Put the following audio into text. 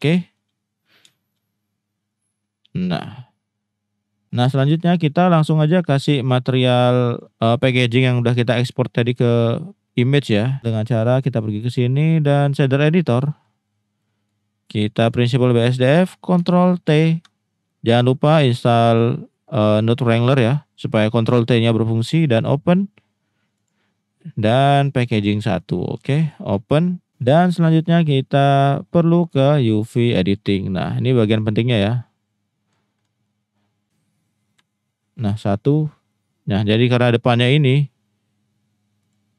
Oke. Nah selanjutnya kita langsung aja kasih material packaging yang udah kita ekspor tadi ke image ya. Dengan cara kita pergi ke sini dan shader editor. Kita Principal BSDF, Ctrl T. Jangan lupa install Node Wrangler ya, supaya Ctrl T-nya berfungsi dan open. Dan packaging 1, oke, open. Dan selanjutnya kita perlu ke UV editing. Nah, ini bagian pentingnya ya. Nah, 1. Nah, jadi karena depannya ini